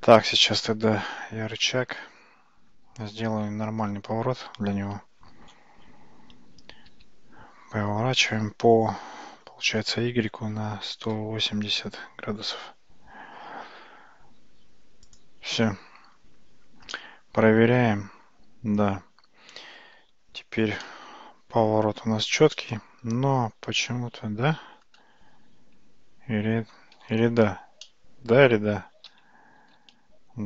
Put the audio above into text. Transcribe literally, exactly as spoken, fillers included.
Так, сейчас тогда я рычаг сделаю нормальный поворот для него. Поворачиваем по, получается, Y на сто восемьдесят градусов. Все. Проверяем. Да. Теперь поворот у нас четкий, но почему-то, да? Или, или да? Да или да?